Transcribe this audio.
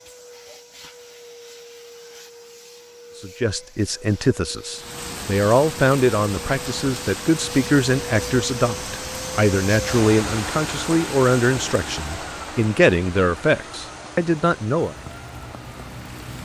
Suggest its antithesis. They are all founded on the practices that good speakers and actors adopt, either naturally and unconsciously or under instruction, in getting their effects. I did not know it.